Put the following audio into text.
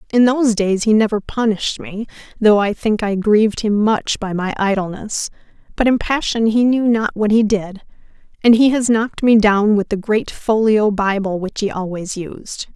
In those days he never punished me, though I think I grieved him much by my idleness. But in passion he knew not what he did, and he has knocked me down with the great folio Bible which he always used.